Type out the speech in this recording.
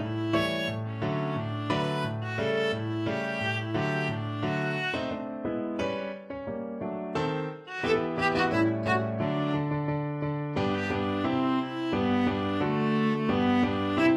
(no speech)